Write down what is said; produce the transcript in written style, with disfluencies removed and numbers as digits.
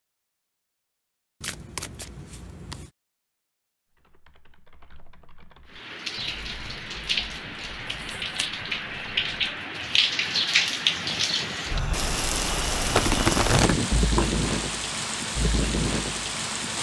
(no speech)